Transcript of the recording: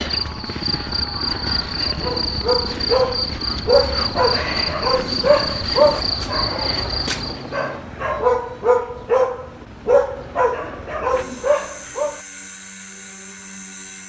(no speech)